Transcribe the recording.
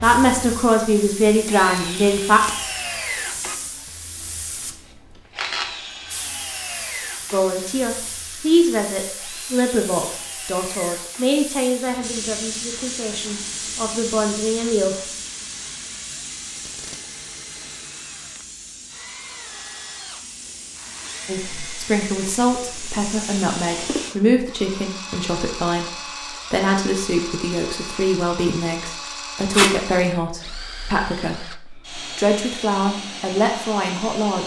That Mr. Crosby was very grand, very fast. Volunteer. Please visit LibriVox.org. Many times I have been driven to the confession of the blundering Emile. Sprinkle with salt, pepper and nutmeg. Remove the chicken and chop it fine. Then add to the soup with the yolks of 3 well-beaten eggs. Let all get very hot. Paprika. Dredge with flour and let fry in hot lard